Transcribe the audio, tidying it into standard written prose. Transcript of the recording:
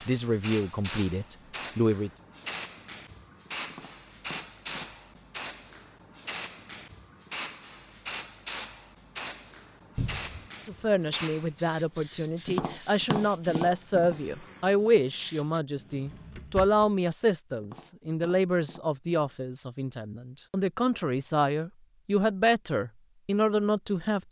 This review completed. Louis Vuitton. To furnish me with that opportunity, I shall not the less serve you. I wish, Your Majesty, to allow me assistance in the labors of the office of Intendant. On the contrary, sire, you had better, in order not to have